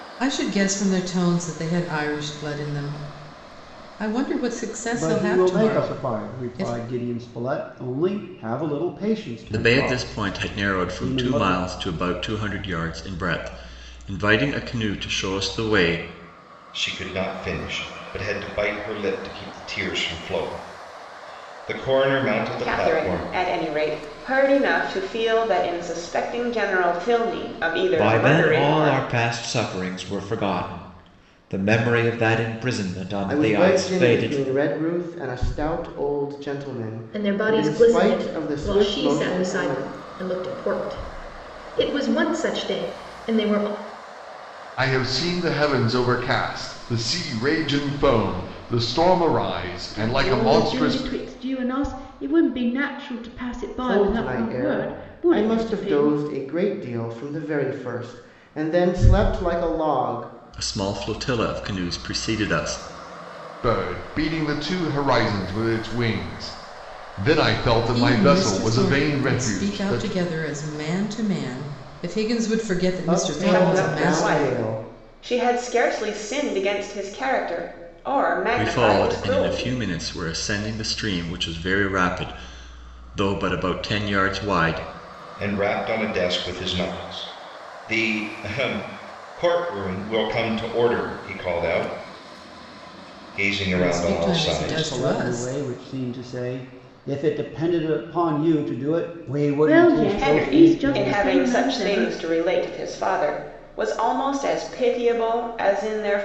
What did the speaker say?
I should guess from their tones that they had Irish blood in them. I wonder what success they'll have tomorrow. But he will make us a fire, replied Gideon Spilett. Only have a little patience. The bay at this point had narrowed from 2 miles to about 200 yards in breadth. Inviting a canoe to show us the way, she could not finish, but had to bite her lip to keep the tears from flowing. The coroner mounted the platform. At any rate, heard enough to feel that in suspecting General Tilney of either by then all our past sufferings were forgotten. The memory of that imprisonment on the ice faded. Between Red Ruth and a stout old gentleman, and their bodies glistened while she sat beside them and looked important. It was one such day, and they were. I have seen the heavens overcast, the sea rage and foam, the storm arise, and like a monstrous. Betwixt you and us, it wouldn't be natural to pass it by without a word. I must have dozed a great deal from the very first, and then slept like a log. A small flotilla of canoes preceded us. Bird beating the 2 horizons with its wings. Then I felt that my vessel was a vain refuge. Speak out together as man to man. If Higgins would forget that Mr. Thorne was a master. She had scarcely sinned against his character, or magnified his cruelty. We followed, and in a few minutes were ascending the stream, which was very rapid, though but about 10 yards wide, and rapped on a desk with his knuckles. The courtroom will come to order, he called out, gazing around on all sides. A way which seemed to say, if it depended upon you to do it, we wouldn't. Well, Henry, in having such things to relate of his father, was almost as pitiable as in their